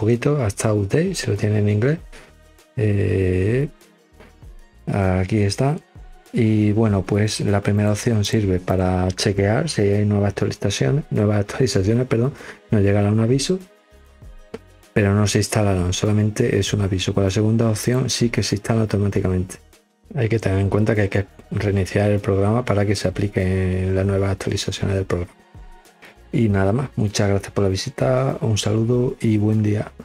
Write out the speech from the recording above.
poquito hasta UT, si lo tienen en inglés. Aquí está. Y bueno, pues la primera opción sirve para chequear si hay nuevas actualizaciones, perdón, nos llegará un aviso, pero no se instalarán, solamente es un aviso. Con la segunda opción sí que se instala automáticamente. Hay que tener en cuenta que hay que reiniciar el programa para que se apliquen las nuevas actualizaciones del programa. Y nada más, muchas gracias por la visita, un saludo y buen día.